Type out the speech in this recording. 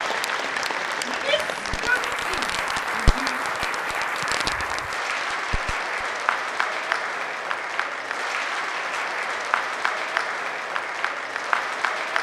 (no speech)